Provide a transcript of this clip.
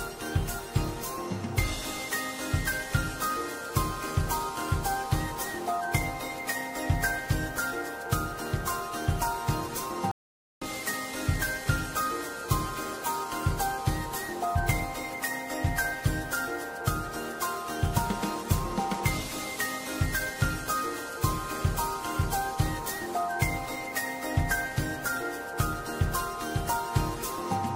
(no speech)